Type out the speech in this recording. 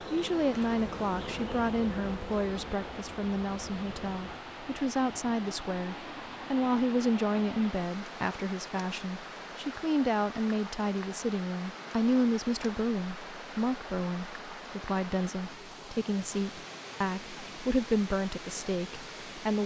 Usually at 9 o'clock she brought in her employer's breakfast from the Nelson Hotel, which was outside the square, and while he was enjoying it in bed, after his fashion, she cleaned out and made tidy the sitting room. "I knew him as Mr. Berwin, Mark Berwin," replied Denzil, taking a seat. Jack would have been burnt at the stake, and the